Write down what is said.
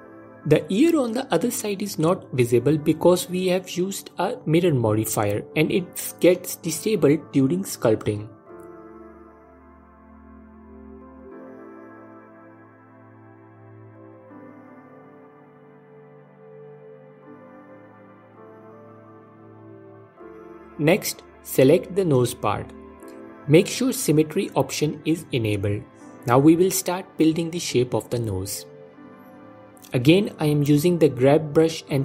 The ear on the other side is not visible because we have used a mirror modifier and it gets disabled during sculpting. Next, select the nose part. Make sure symmetry option is enabled. Now we will start building the shape of the nose. Again, I am using the grab brush and